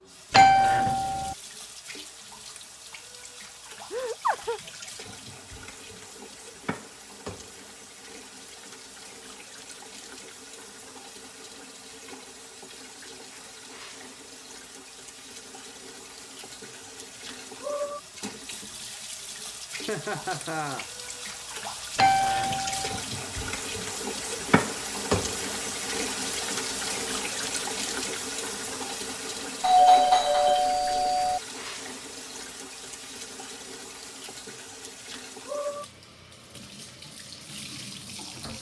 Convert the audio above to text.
(no speech)